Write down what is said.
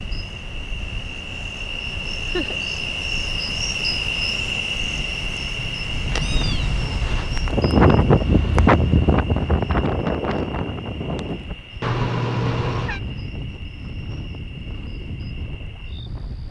(no speech)